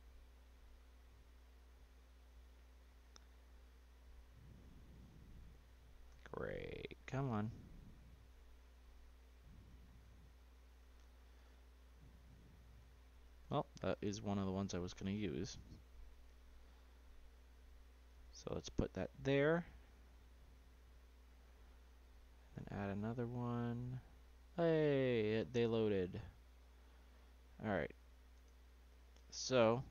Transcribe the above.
Great, come on. Well, that is one of the ones I was going to use. So let's put that there. And add another one. Hey, they loaded. Alright. So,